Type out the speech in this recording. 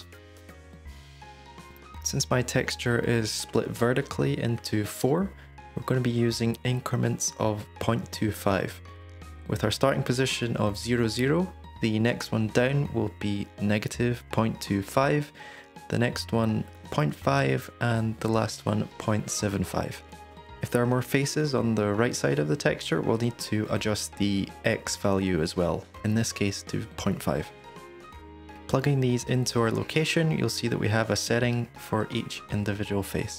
Since my texture is split vertically into 4, we're going to be using increments of 0.25. With our starting position of 0, 0, the next one down will be negative 0.25, the next one 0.5, and the last one 0.75. If there are more faces on the right side of the texture, we'll need to adjust the X value as well, in this case to 0.5. Plugging these into our location, you'll see that we have a setting for each individual face.